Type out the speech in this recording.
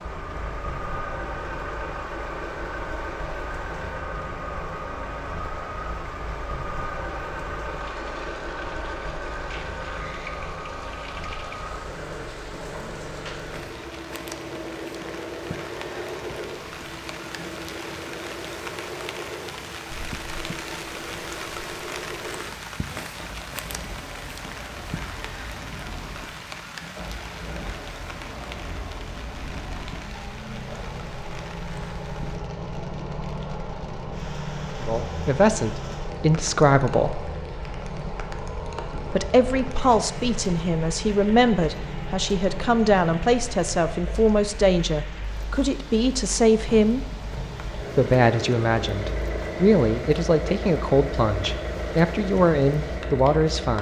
Effervescent, indescribable. But every pulse beat in him as he remembered how she had come down and placed herself in foremost danger. Could it be to save him? So bad as you imagined. Really, it is like taking a cold plunge. After you are in, the water is fine.